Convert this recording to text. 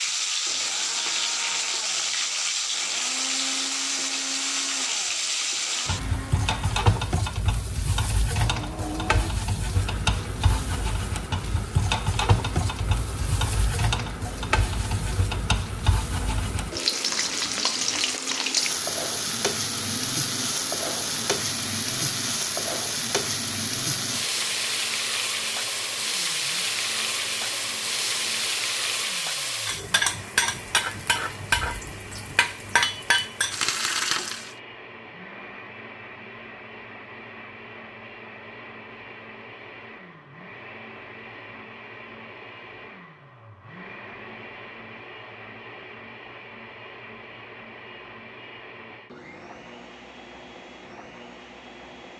(no speech)